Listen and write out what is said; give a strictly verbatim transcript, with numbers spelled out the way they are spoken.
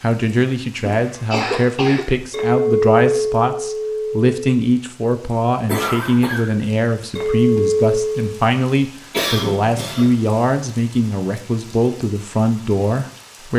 how gingerly she treads, how carefully picks out the driest spots, lifting each forepaw and shaking it with an air of supreme disgust, and finally, for the last few yards, making a reckless bolt to the front door,